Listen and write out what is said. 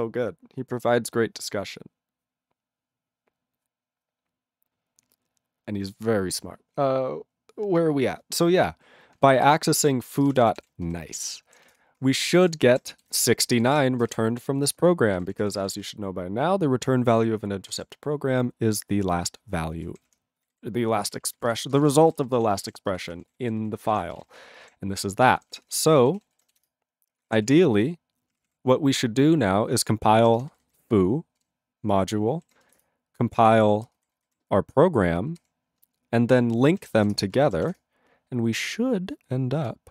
so good. He provides great discussion. And he's very smart. Where are we at? So yeah, by accessing foo.nice, we should get 69 returned from this program, because as you should know by now, the return value of an intercept program is the last value, the last expression, the result of the last expression in the file. And this is that. So ideally, what we should do now is compile foo module, compile our program, and then link them together, and we should end up